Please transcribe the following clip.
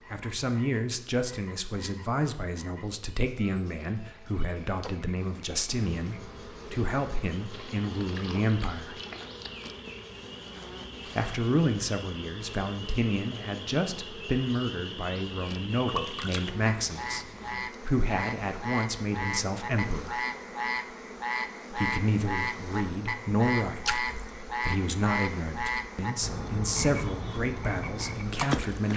After some years, Justinus was advised by his nobles to take the young man, who had adopted the name of Justinian, to help him in ruling the empire. After ruling several years, Valentinian had just been murdered by a Roman noble named Maximus, who had at once made himself emperor. He could neither read nor write, but he was not ignorant. In several great battles and captured many